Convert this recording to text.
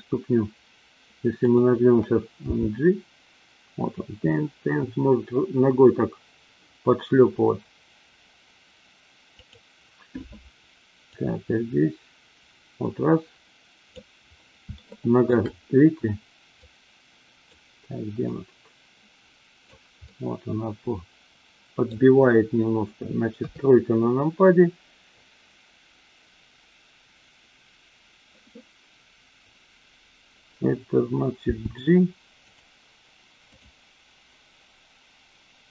ступню. Если мы нажмем сейчас G, вот он, сможет ногой так подшлепывать. Так, а здесь вот раз. Нога, видите? Так, где она? Вот она подбивает немножко. Значит, тройка на нампаде. Это значит G.